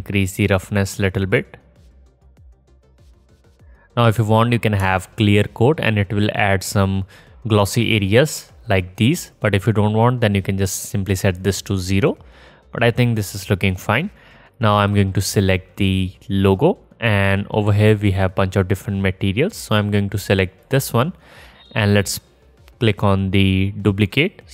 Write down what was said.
increase the roughness little bit. Now if you want, you can have clear coat and it will add some glossy areas like these, but if you don't want, then you can just simply set this to 0. But I think this is looking fine. Now I'm going to select the logo, and over here we have a bunch of different materials. So I'm going to select this one and let's click on the duplicate.